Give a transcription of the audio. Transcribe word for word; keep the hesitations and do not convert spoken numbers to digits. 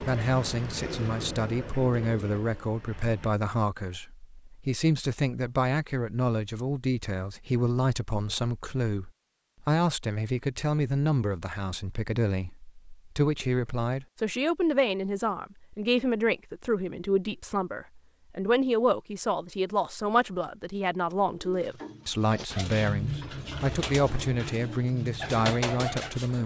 Van Helsing sits in my study poring over the record prepared by the Harkers. He seems to think that by accurate knowledge of all details he will light upon some clue. I asked him if he could tell me the number of the house in Piccadilly, to which he replied, "So she opened a vein in his arm and gave him a drink that threw him into a deep slumber. And when he awoke he saw that he had lost so much blood that he had not long to live." Lights and bearings. I took the opportunity of bringing this diary right up to the moon.